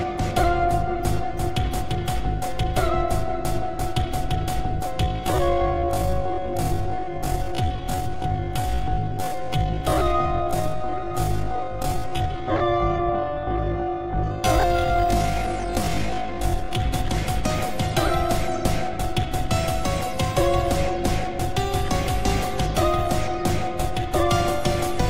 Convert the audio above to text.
(no speech)